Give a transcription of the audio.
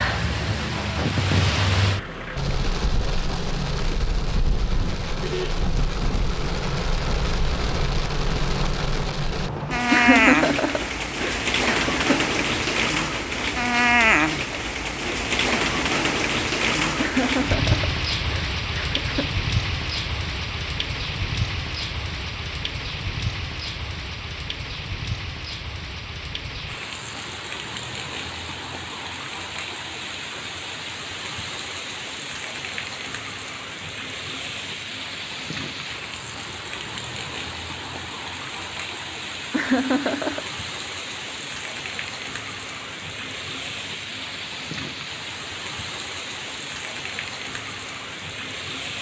(no speech)